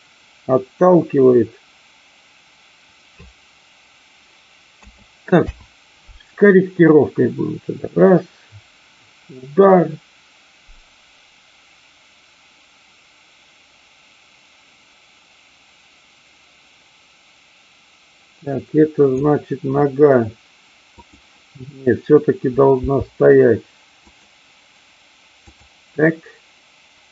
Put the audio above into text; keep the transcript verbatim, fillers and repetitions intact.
отталкивает. Так, с корректировкой будет это. Раз, удар. Так, это значит нога. Нет, все-таки должна стоять. Так.